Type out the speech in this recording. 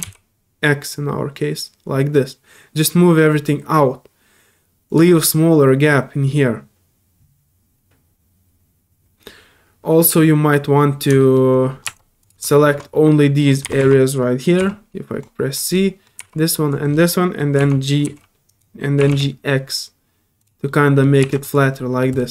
X in our case, like this. Just move everything out. Leave a smaller gap in here. Also, you might want to select only these areas right here. If I press C, this one, and then G, and then GX to kind of make it flatter like this.